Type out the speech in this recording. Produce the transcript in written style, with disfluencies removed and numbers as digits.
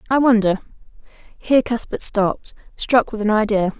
I wonder. Here Cuthbert stopped, struck with an idea.